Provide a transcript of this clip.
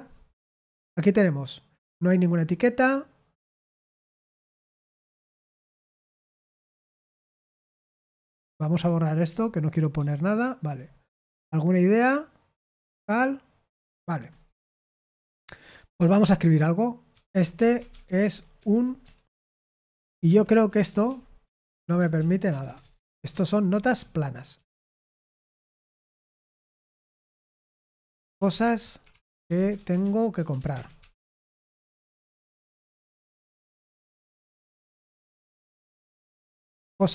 aquí tenemos, no hay ninguna etiqueta. Vamos a borrar esto, que no quiero poner nada. Vale. ¿Alguna idea? Tal. Vale. Pues vamos a escribir algo. Este es un... Y yo creo que esto no me permite nada. Estos son notas planas. Cosas que tengo que comprar.